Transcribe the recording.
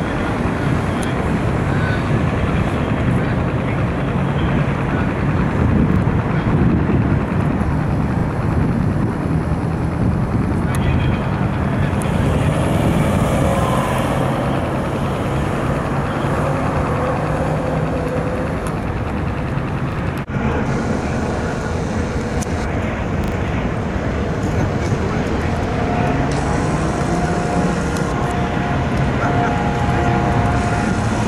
(no speech)